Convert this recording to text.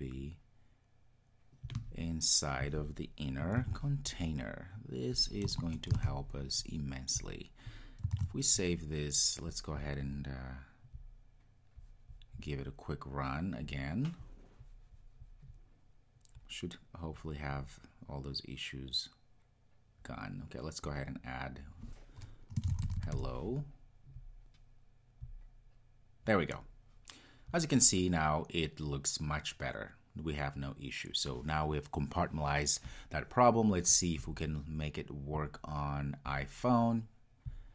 be inside of the inner container. This is going to help us immensely. If we save this, let's go ahead and give it a quick run again. Should hopefully have all those issues gone. Okay, let's go ahead and add hello. There we go. As you can see now, it looks much better. We have no issue. So now we've compartmentalized that problem. Let's see if we can make it work on iPhone.